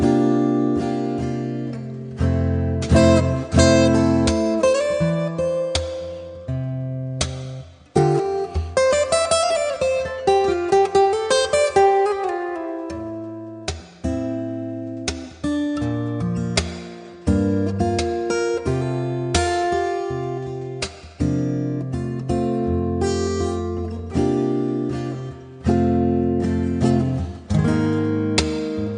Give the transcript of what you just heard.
(no speech)